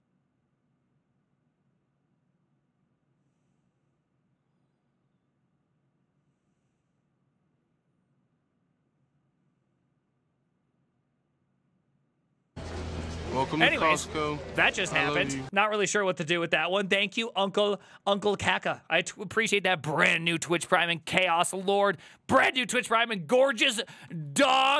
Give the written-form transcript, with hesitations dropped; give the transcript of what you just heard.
Welcome to Costco. That just happened. Not really sure what to do with that one. Thank you, Uncle Kaka. I appreciate that brand new Twitch Prime and Chaos Lord. Brand new Twitch Prime and gorgeous dog.